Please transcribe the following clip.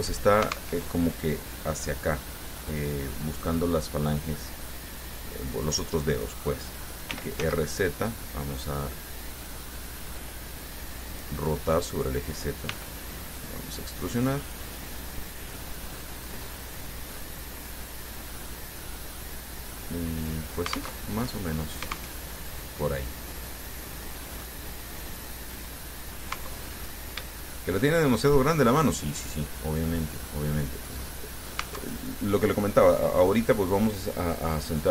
pues está como que hacia acá, buscando las falanges, los otros dedos, pues. Así que RZ, vamos a rotar sobre el eje Z, vamos a extrusionar, y pues sí, más o menos por ahí. ¿Que la tiene demasiado grande la mano? Sí, obviamente. Lo que le comentaba, ahorita pues vamos a sentar